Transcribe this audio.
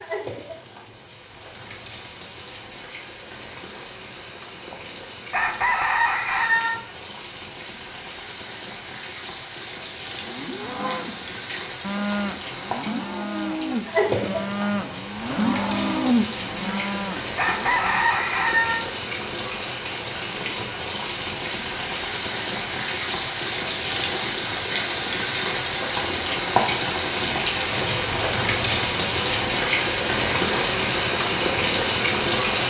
(no speech)